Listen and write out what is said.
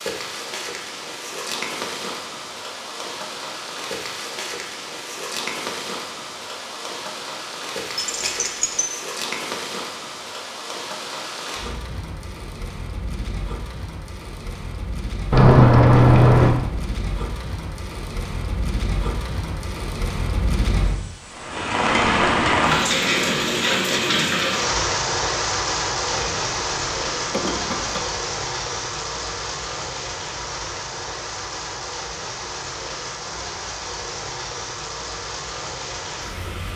(no speech)